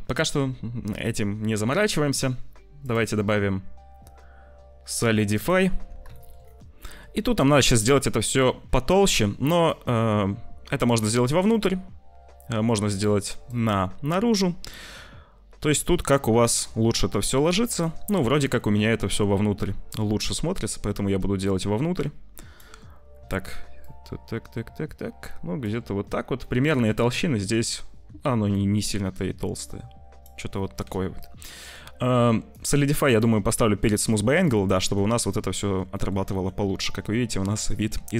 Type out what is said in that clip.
Пока что этим не заморачиваемся. Давайте добавим Solidify. И тут нам надо сейчас сделать это все потолще, но это можно сделать вовнутрь, можно сделать наружу. То есть тут как у вас лучше это все ложится. Ну, вроде как у меня это все вовнутрь лучше смотрится, поэтому я буду делать вовнутрь. Так. Ну, где-то вот так вот. Примерные толщины здесь, оно не сильно-то и толстое. Что-то вот такое вот. Solidify, я думаю, поставлю перед Smooth by Angle, да, чтобы у нас вот это все отрабатывало получше. Как вы видите, у нас вид